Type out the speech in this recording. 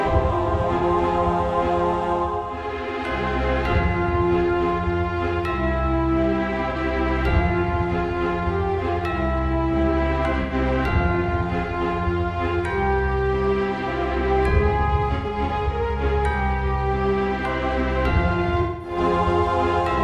(no speech)